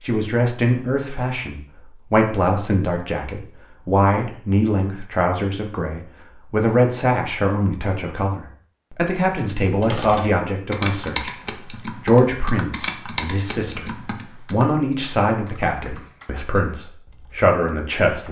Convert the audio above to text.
She was dressed in Earth fashion, white blouse and dark jacket, wide, knee length trousers of grey, with a red sash her only touch of colour. At the captain's table I saw the object of my search. George Prince and his sister, one on each side of the captain. Miss Prince shot her in the chest